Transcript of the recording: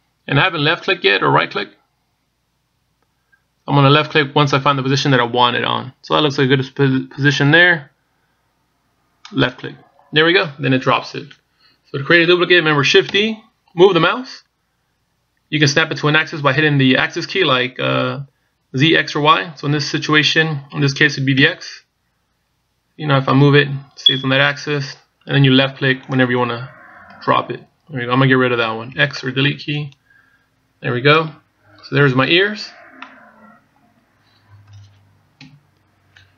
And I haven't left clicked yet or right click. I'm going to left click once I find the position that I want it on. So that looks like a good position there. Left click. There we go. Then it drops it. So to create a duplicate, remember Shift D, move the mouse. You can snap it to an axis by hitting the axis key like Z, X, or Y. So in this situation, in this case, it'd be the X. You know, if I move it, it stays on that axis. And then you left click whenever you want to drop it. There we go. I'm going to get rid of that one. X or delete key. There we go. So there's my ears.